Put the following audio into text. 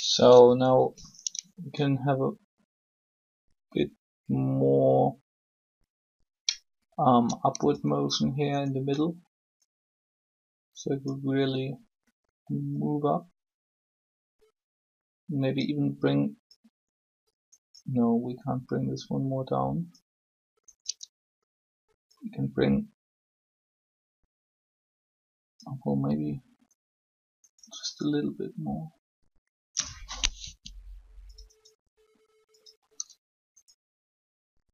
So now we can have a bit more upward motion here in the middle, so it would really move up. Maybe even bring, no, we can't bring this one more down. We can bring, well, maybe just a little bit more.